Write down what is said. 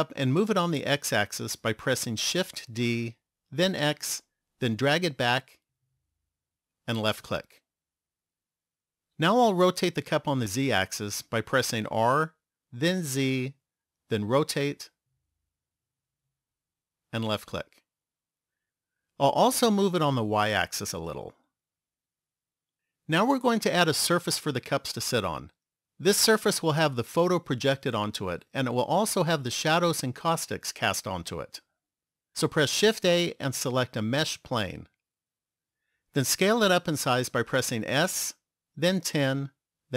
up and move it on the x-axis by pressing Shift-D, then X, then drag it back and left-click. Now I'll rotate the cup on the Z-axis by pressing R, then Z, then rotate and left-click. I'll also move it on the Y-axis a little. Now we're going to add a surface for the cups to sit on. This surface will have the photo projected onto it, and it will also have the shadows and caustics cast onto it. So press Shift-A and select a mesh plane. Then scale it up in size by pressing S, then 10,